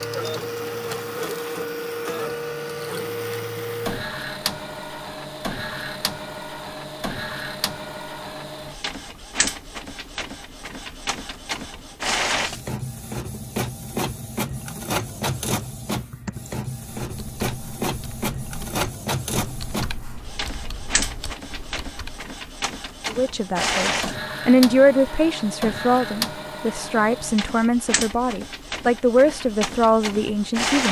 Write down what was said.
Witch of that place, and endured with patience her thraldom, with stripes and torments of her body, like the worst of the thralls of the ancient heathen.